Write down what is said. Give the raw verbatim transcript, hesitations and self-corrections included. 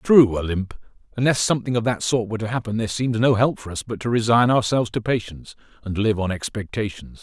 True, Olympe. Unless something of that sort were to happen, there seems no help for us but to resign ourselves to patience and live on expectations.